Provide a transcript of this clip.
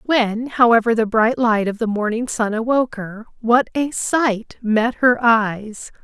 When, however, the bright light of the morning sun awoke her, what a sight met her eyes!